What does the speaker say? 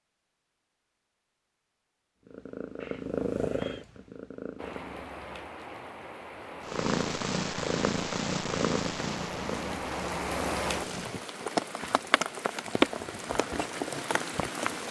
(no speech)